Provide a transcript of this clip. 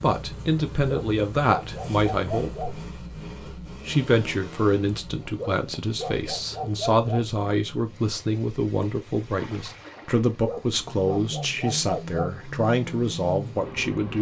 But, independently of that, might I hope?' She ventured for an instant to glance at his face, and saw that his eyes were glistening with a wonderful brightness. After the book was closed she sat there, trying to resolve what she would do.